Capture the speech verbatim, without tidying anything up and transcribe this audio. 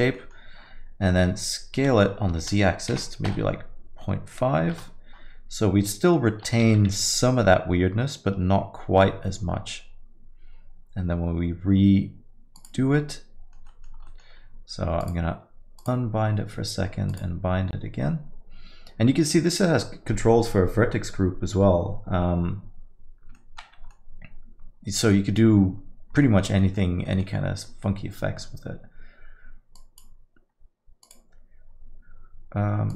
shape, and then scale it on the z-axis to maybe like zero point five. So we still retain some of that weirdness, but not quite as much. And then when we redo it, so I'm gonna unbind it for a second and bind it again. And you can see this has controls for a vertex group as well. Um, so you could do pretty much anything, any kind of funky effects with it. Um,